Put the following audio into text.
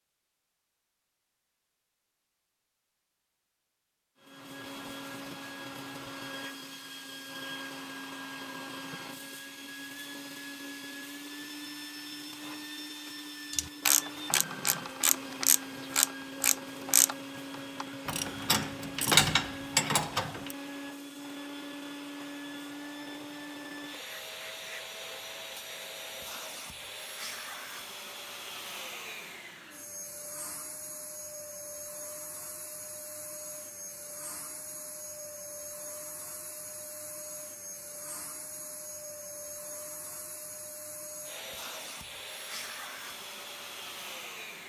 (no speech)